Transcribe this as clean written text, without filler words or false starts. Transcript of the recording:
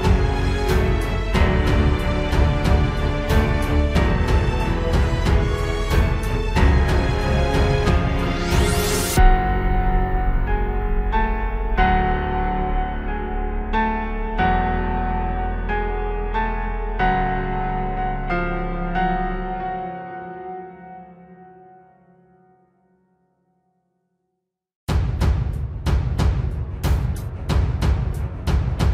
(no speech)